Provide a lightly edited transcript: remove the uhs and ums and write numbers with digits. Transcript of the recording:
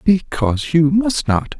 because you must not.